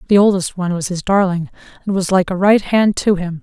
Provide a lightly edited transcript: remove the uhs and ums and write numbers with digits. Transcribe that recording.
The oldest one was his darling, and was like a right hand to him.